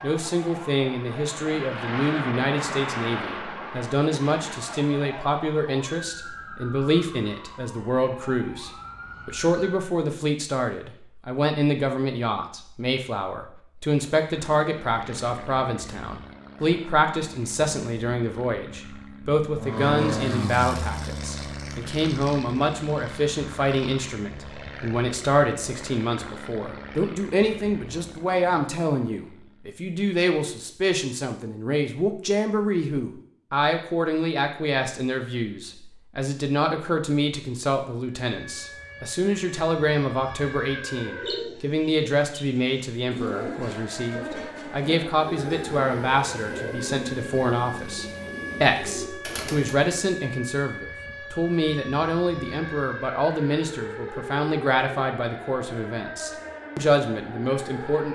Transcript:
No single thing in the history of the new United States Navy has done as much to stimulate popular interest and belief in it as the World Cruise. But shortly before the fleet started, I went in the government yacht, Mayflower, to inspect the target practice off Provincetown. Fleet practiced incessantly during the voyage, both with the guns and in battle tactics, and came home a much more efficient fighting instrument than when it started 16 months before. Don't do anything but just the way I'm telling you. If you do, they will suspicion something and raise whoop jamboree-hoo. I accordingly acquiesced in their views, as it did not occur to me to consult the lieutenants. As soon as your telegram of October 18, giving the address to be made to the Emperor, was received, I gave copies of it to our ambassador to be sent to the Foreign Office. X, who is reticent and conservative, told me that not only the Emperor but all the ministers were profoundly gratified by the course of events. In my judgment, the most important